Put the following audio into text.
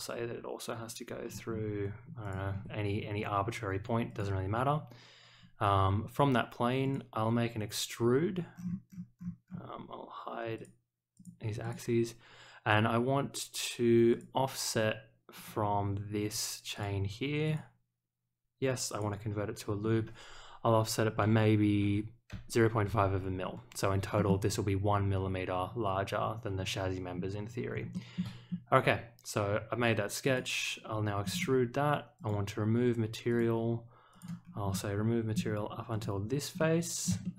say that it also has to go through, I don't know, any arbitrary point, doesn't really matter. From that plane, I'll make an extrude. I'll hide these axes, and I want to offset from this chain here. Yes, I want to convert it to a loop. I'll offset it by maybe 0.5 of a mil. So in total, this will be 1 millimeter larger than the chassis members in theory. Okay, so I've made that sketch. I'll now extrude that. I want to remove material. I'll say remove material up until this face,